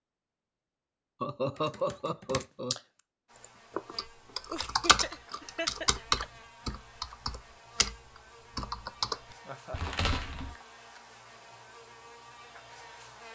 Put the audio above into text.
(no speech)